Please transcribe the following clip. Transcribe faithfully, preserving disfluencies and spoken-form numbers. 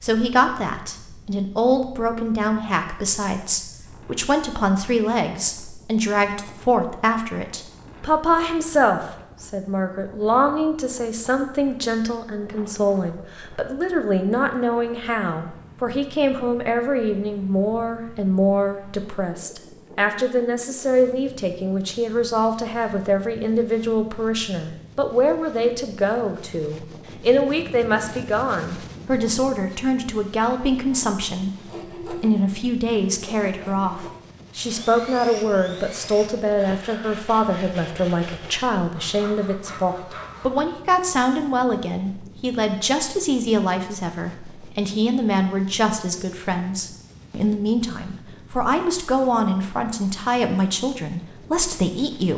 So he got that, and an old broken down hack besides, which went upon three legs, and dragged forth after it. "Papa himself," said Margaret, longing to say something gentle and consoling, but literally not knowing how, for he came home every evening more and more depressed, after the necessary leave-taking which he had resolved to have with every individual parishioner. But where were they to go to? In a week they must be gone. Her disorder turned to a galloping consumption, and in a few days carried her off. She spoke not a word, but stole to bed after her father had left her like a child ashamed of its fault. But when he got sound and well again, he led just as easy a life as ever, and he and the man were just as good friends. In the meantime, for I must go on in front and tie up my children, lest they eat you,